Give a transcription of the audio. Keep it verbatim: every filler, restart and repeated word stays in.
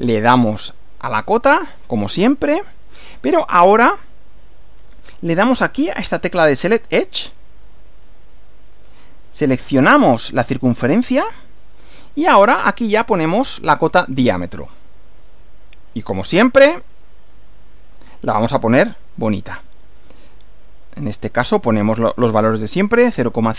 le damos a la cota, como siempre, pero ahora le damos aquí a esta tecla de Select Edge, seleccionamos la circunferencia y ahora aquí ya ponemos la cota diámetro. Y como siempre, la vamos a poner bonita. En este caso ponemos lo, los valores de siempre, cero coma